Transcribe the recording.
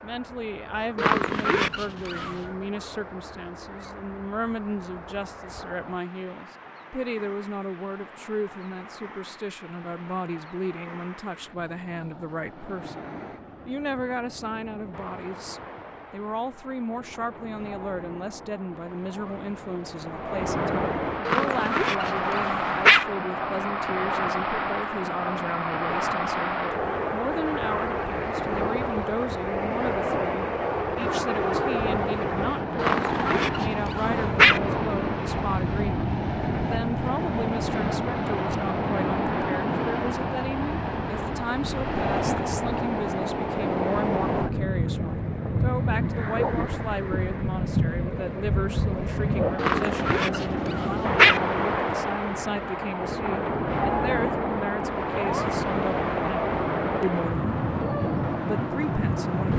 Mentally, I have not committed a burglary under the meanest circumstances, and the myrmidons of justice are at my heels. Pity there was not a word of truth in that superstition about bodies bleeding when touched by the hand of the right person. You never got a sign out of bodies. They were all three more sharply on the alert and less deadened by the miserable influences of the place and time. Bill laughed loudly and his eyes filled with pleasant tears as he put both his arms round her waist and so held her. More than an hour had passed, and they were even dozing when one of the three, each said it was he and he had not dozed, made out Ryder Burnham's boat at the spot agreed on. Then probably Mr. Inspector was not quite unprepared for their visit that evening. As the time so passed, the slinking business became a more and more precarious one. Go back to the whitewashed library of the monastery with that liver still in shrieking requisition as it had been a mile ago when they looked at the silent sight they came to see, and there, through the merits of the case, he summed up with a gnack. Good morning. But 3 pence and one